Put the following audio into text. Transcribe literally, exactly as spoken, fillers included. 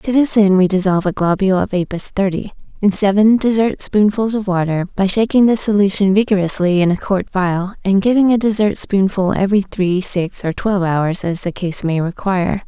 To this end, we dissolve a globule of Apis thirty in seven dessert spoonfuls of water by shaking the solution vigorously in a quart vial and giving a dessert spoonful every three, six, or twelve hours as the case may require.